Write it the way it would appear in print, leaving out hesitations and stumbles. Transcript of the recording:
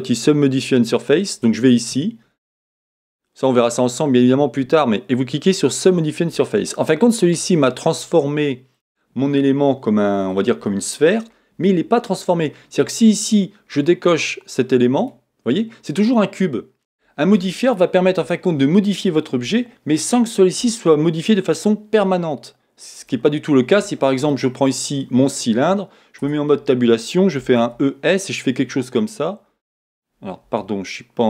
Qui Submodifier Surface, donc je vais ici. Ça, on verra ça ensemble, bien évidemment, plus tard. Et vous cliquez sur Submodifier Surface. En fin de compte, celui-ci m'a transformé mon élément comme on va dire comme une sphère, mais il n'est pas transformé. C'est-à-dire que si ici, je décoche cet élément, vous voyez, c'est toujours un cube. Un modifier va permettre, en fin de compte, de modifier votre objet, mais sans que celui-ci soit modifié de façon permanente. Ce qui n'est pas du tout le cas. Si, par exemple, je prends ici mon cylindre, je me mets en mode tabulation, je fais un ES et je fais quelque chose comme ça. Alors, pardon, je ne suis pas